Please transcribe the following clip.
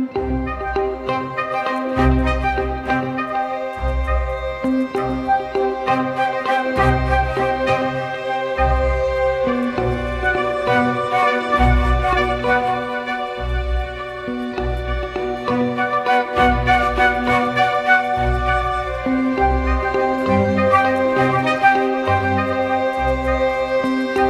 (no speech)